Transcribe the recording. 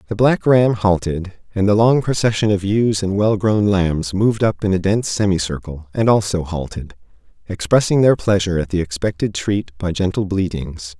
The black ram halted, and the long procession of ewes and well-grown lambs moved up in a dense semicircle and also halted, expressing their pleasure at the expected treat by gentle bleatings.